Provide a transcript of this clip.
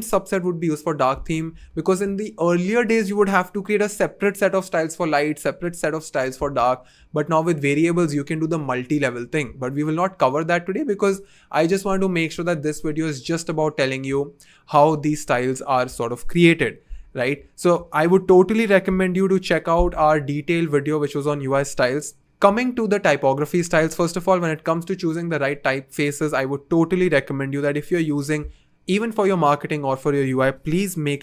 subset would be used for dark theme, because in the earlier days you would have to create a separate set of styles for light, separate set of styles for dark. But now with variables you can do the multi-level thing. But we will not cover that today, because I just want to make sure that this video is just about telling you how these styles are sort of created, right? So I would totally recommend you to check out our detailed video which was on UI styles. Coming to the typography styles, first of all, when it comes to choosing the right typefaces, I would totally recommend you that if you're using, even for your marketing or for your UI, please make